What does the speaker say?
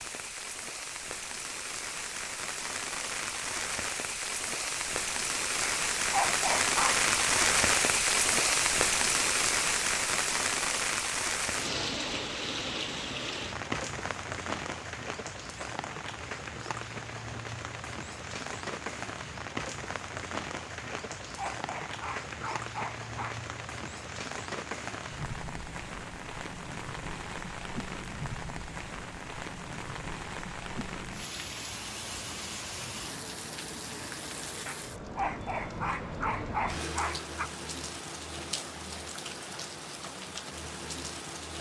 (no speech)